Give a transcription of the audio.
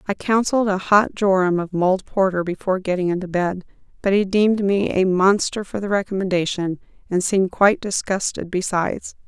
I counseled a hot jorum of mulled porter before getting into bed, but he deemed me a monster for the recommendation, and seemed quite disgusted besides.